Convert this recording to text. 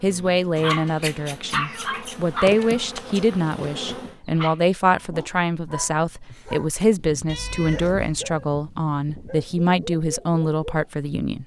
His way lay in another direction. What they wished, he did not wish, and while they fought for the triumph of the South, it was his business to endure and struggle on that he might do his own little part for the Union.